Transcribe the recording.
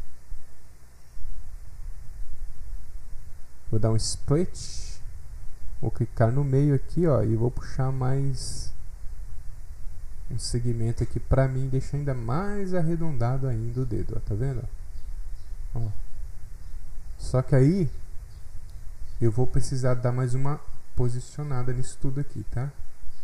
Vou dar um split, vou clicar no meio aqui, ó, e vou puxar mais um segmento aqui pra mim, deixar ainda mais arredondado ainda o dedo, ó, tá vendo? Ó. Só que aí eu vou precisar dar mais uma posicionada nisso tudo aqui, tá?